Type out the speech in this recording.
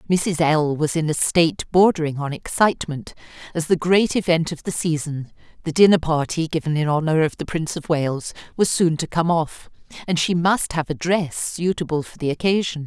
Mrs. L was in a state bordering on excitement as the great event of the season, the dinner party given in honour of the Prince of Wales, was soon to come off, and she must have a dress suitable for the occasion.